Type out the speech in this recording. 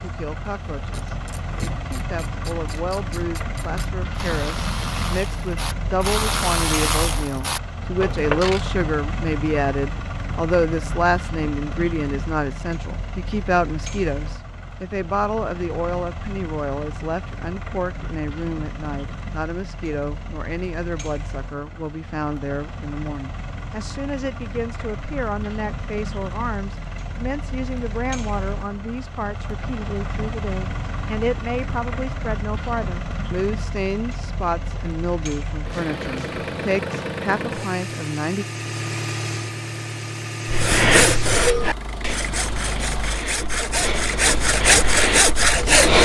to kill cockroaches. A teacup full of well-bruised plaster of Paris mixed with double the quantity of oatmeal, to which a little sugar may be added, although this last named ingredient is not essential, to keep out mosquitoes. If a bottle of the oil of pennyroyal is left uncorked in a room at night, not a mosquito nor any other bloodsucker will be found there in the morning. As soon as it begins to appear on the neck, face, or arms, commence using the bran water on these parts repeatedly through the day, and it may probably spread no farther. Remove stains, spots, and mildew from furniture. Take half a pint of 90...